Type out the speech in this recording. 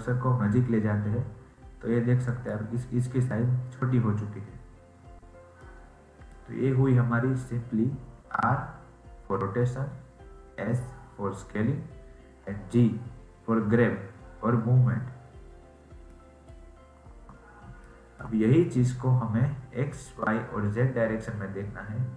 Cursor को नज़दीक ले जाते हैं तो ये देख सकते हैं अब इसकी साइज छोटी हो चुकी है। तो ये हुई हमारी simply R for rotation, S for scaling and G for grab और मूवमेंट। अब यही चीज को हमें X, Y और Z डायरेक्शन में देखना है।